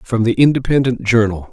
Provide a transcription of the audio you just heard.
From the Independent Journal.